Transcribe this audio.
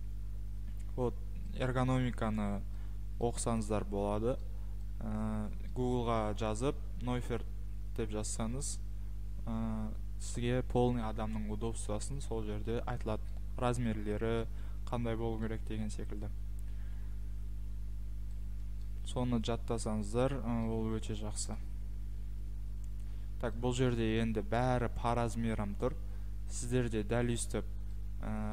Вот эргономиканы оқысаңыздар болады. Google'ға жазып Neufert деп жазсаңыз, сізге полный адамның удобствосын сол жерде айтылады. Размерлері қандай болу керек деген секілді. Соны жаттасаңыздар, ол өте жақсы. Так, бұл жерде енді бәрі по размерам тұр. Сіздерде дәл өстіп